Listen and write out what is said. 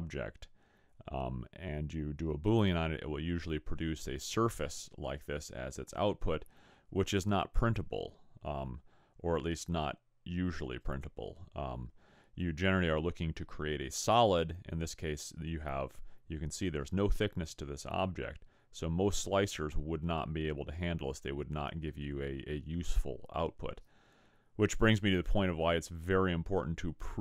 object and you do a Boolean on it, it will usually produce a surface like this as its output, which is not printable, or at least not usually printable. You generally are looking to create a solid. In this case, you can see there's no thickness to this object, so most slicers would not be able to handle this. They would not give you a useful output. Which brings me to the point of why it's very important to